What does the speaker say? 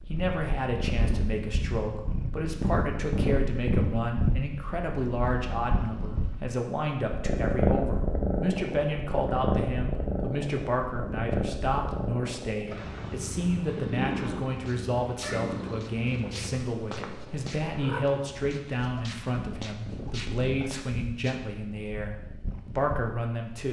He never had a chance to make a stroke, but his partner took care to make him run an incredibly large odd number as a wind-up to every over. Mr. Benyon called out to him, but Mr. Barker neither stopped nor stayed. It seemed that the match was going to resolve itself into a game of single wicket. His bat he held straight down in front of him, the blade swinging gently in the air. Barker run them too.